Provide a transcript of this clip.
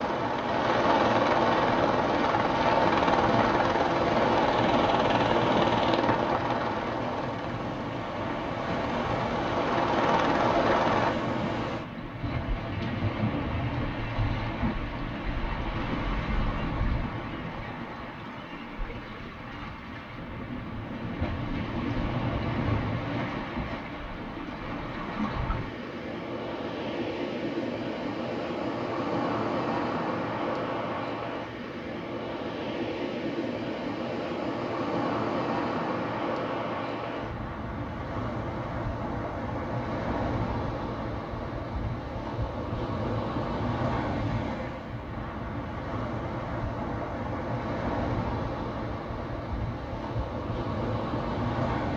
(no speech)